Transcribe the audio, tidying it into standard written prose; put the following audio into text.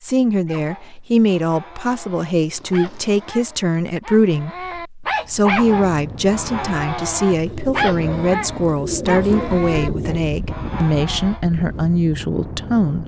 Seeing her there, he made all possible haste to take his turn at brooding. So he arrived just in time to see a pilfering red squirrel starting away with an egg. Information and her unusual tone